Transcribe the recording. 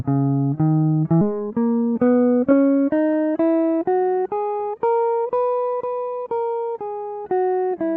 (no speech)